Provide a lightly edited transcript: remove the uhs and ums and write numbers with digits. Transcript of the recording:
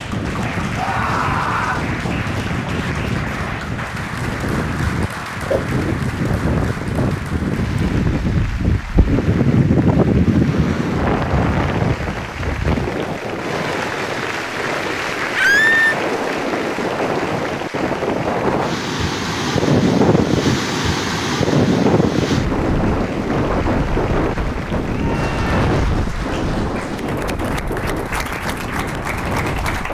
(no speech)